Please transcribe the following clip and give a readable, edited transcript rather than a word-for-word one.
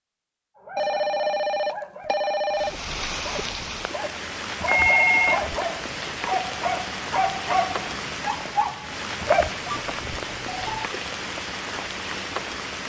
(no speech)